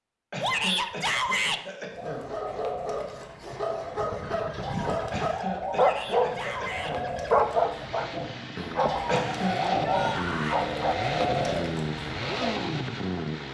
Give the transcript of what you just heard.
What are you doing? What are you doing?